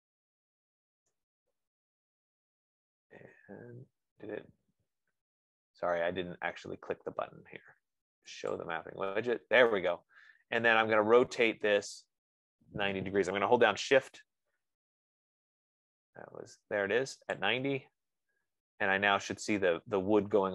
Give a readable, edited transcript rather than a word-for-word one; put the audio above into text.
And sorry, I didn't actually click the button here. Show the mapping widget. There we go. And then I'm going to rotate this 90 degrees. I'm going to hold down Shift. There it is at 90. And I now should see the wood going